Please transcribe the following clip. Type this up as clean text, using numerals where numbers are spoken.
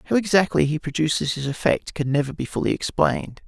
How exactly he produces his effect can never be fully explained.